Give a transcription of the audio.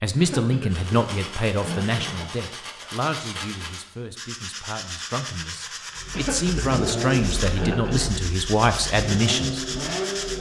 As Mr. Lincoln had not yet paid off the national debt, largely due to his first business partner's drunkenness, it seemed rather strange that he did not listen to his wife's admonitions.